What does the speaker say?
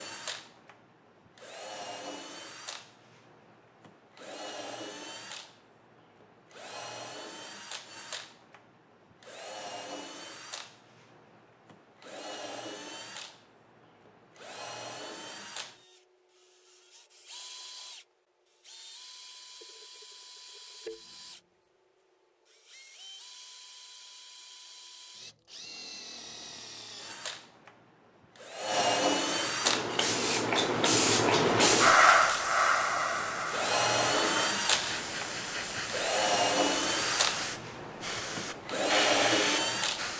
(no speech)